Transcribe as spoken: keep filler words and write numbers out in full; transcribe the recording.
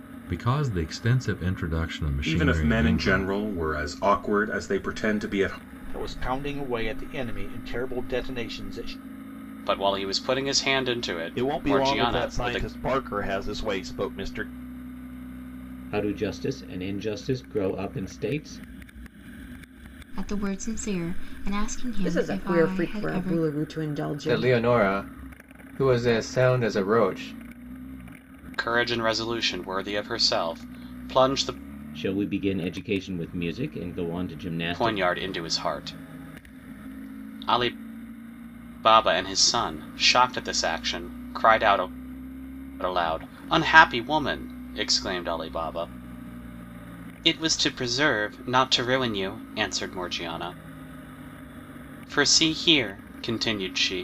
Because the extensive introduction of machinery... Even if men in general were as awkward as they pretend to be at home... that was pounding away at the enemy in terrible detonations that... But while he was putting his hand into it... It won't be long if that scientist the... Parker has his way, spoke Mister How do justice and injustice grow up in states? At the word sincere, and asking him This is a queer I freak for a ever... Boolaroo to indulge in. To Leonora, who was as sound as a roach. Courage and resolution worthy of herself, plunged the... Shall we begin education with music and go on to gymnastics? Poignard into his heart. Ali Baba and his son, shocked at this action, cried out aloud. "Unhappy woman!" exclaimed Ali Baba. "It was to preserve, not to ruin you," answered Morgiana. "For see here," continued she,